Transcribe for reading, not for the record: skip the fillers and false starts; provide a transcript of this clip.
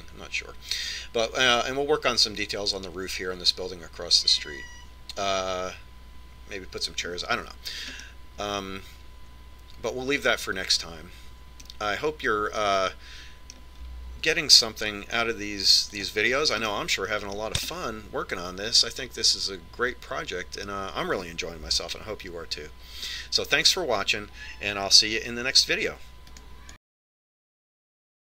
I'm not sure. But and we'll work on some details on the roof here on this building across the street. Maybe put some chairs. I don't know. But we'll leave that for next time. I hope you're getting something out of these videos. I know I'm sure having a lot of fun working on this. I think this is a great project, and I'm really enjoying myself, and I hope you are too. So thanks for watching, and I'll see you in the next video.